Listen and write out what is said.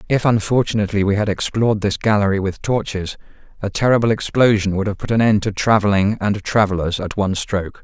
If unfortunately we had explored this gallery with torches, a terrible explosion would have put an end to travelling and travellers at one stroke.